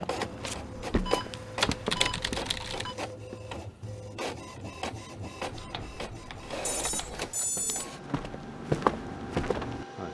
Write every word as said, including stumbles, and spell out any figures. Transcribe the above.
(no speech)